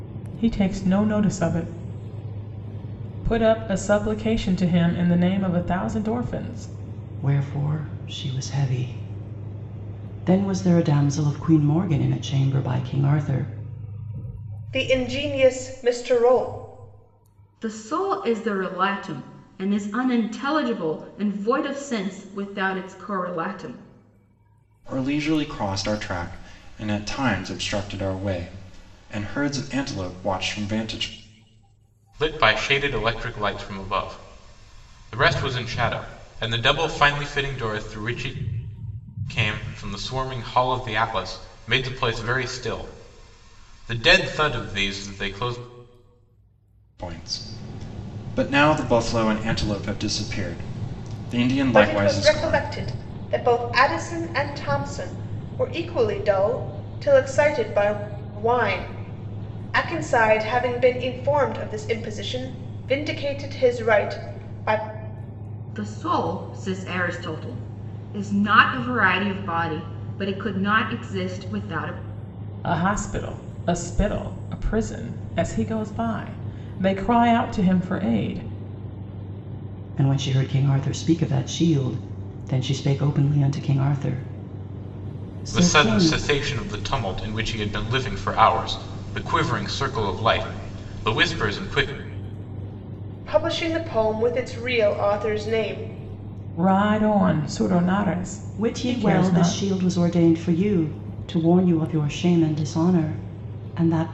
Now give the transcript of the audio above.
He takes no notice of it. Put up a supplication to him in the name of 1,000 orphans. Wherefore she was heavy. Then was there a damsel of Queen Morgan in a chamber by King Arthur. The ingenious Mr. Roll. The soul is the relatum, and is unintelligible and void of sense without its correlatum. Or leisurely crossed our track, and at times obstructed our way, and herds of antelope watched from vantage, lit by shaded electric lights from above. The rest was in shadow, and the double finely fitting doors through which he came from the swarming Hall of the Atlas made the place very still. The dead thud of these as they closed points. But now the buffalo and antelope have disappeared. The Indian likewise is gone. But it was recollected that both Addison and Thompson were equally dull till excited by wine. Akenside, having been informed of this imposition, vindicated his right by... The soul, says Aristotle, is not a variety of body, but it could not exist without a hospital, a spittle, a prison, as he goes by. They cry out to him for aid. And when she heard King Arthur speak of that shield, then she spake openly unto King Arthur. The sudden cessation of the tumult in which he had been living for hours, the quivering circle of light, the whispers and quick... Publishing the poem with its real author's name. Ride on, Pseudonatus. Wit ye well this shield was ordained for you, to warn you of your shame and dishonor, and that